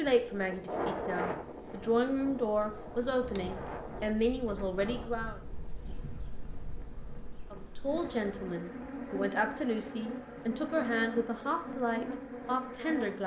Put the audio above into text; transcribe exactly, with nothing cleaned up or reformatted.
Too late for Maggie to speak now. The drawing room door was opening, and Minnie was already growling. A tall gentleman who went up to Lucy and took her hand with a half-polite, half-tender glance.